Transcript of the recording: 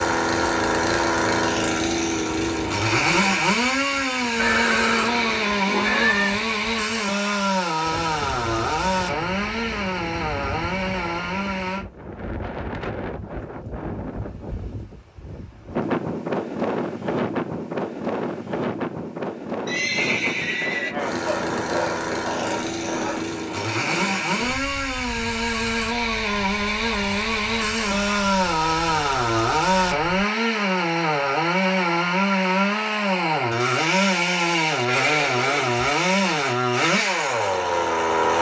(no speech)